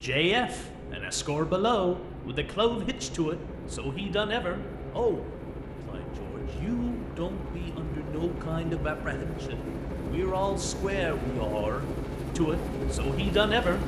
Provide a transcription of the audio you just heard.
JF, and a score below, with a clove hitched to it, so he done ever. Oh, replied George, you don't be under no kind of apprehension. We're all square, we are, to it, so he done ever.